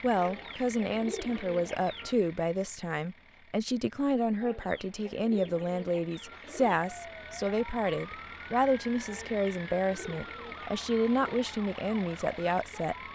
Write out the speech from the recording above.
Well, Cousin Anne's temper was up, too, by this time, and she declined on her part to take any of the landlady's sass, so they parted, rather to Mrs. Cary's embarrassment, as she did not wish to make enemies at the outset.